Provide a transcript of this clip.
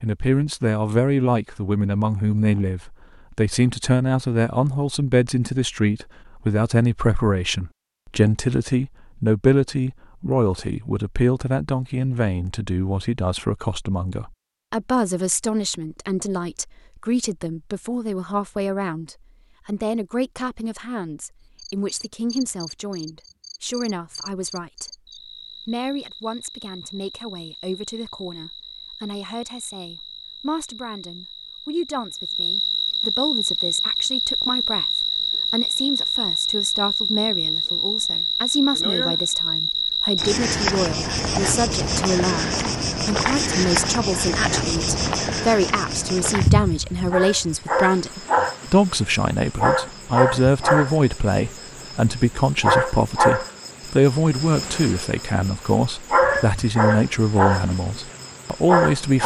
In appearance they are very like the women among whom they live. They seem to turn out of their unwholesome beds into the street without any preparation. Gentility, nobility, royalty would appeal to that donkey in vain to do what he does for a costermonger. A buzz of astonishment and delight greeted them before they were halfway around, and then a great clapping of hands, in which the king himself joined. Sure enough, I was right. Mary at once began to make her way over to the corner, and I heard her say, "Master Brandon, will you dance with me?" The boldness of this actually took my breath, and it seems at first to have startled Mary a little also. As you must know by this time, her dignity royal was subject to alarm, and quite a most troublesome attribute, very apt to receive damage in her relations with Brandon. Dogs of shy neighbourhoods I observe to avoid play, and to be conscious of poverty. They avoid work too if they can, of course. That is in the nature of all animals. Are always to be